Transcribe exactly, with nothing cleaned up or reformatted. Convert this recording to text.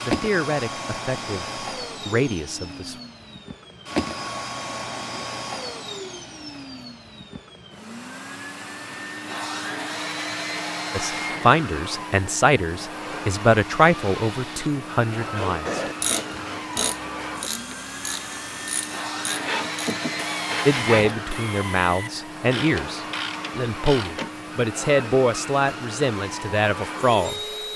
the theoretic effective radius of this. Finders and sighters is but a trifle over two hundred miles. Midway between their mouths and ears. Napoleon, but its head bore a slight resemblance to that of a frog.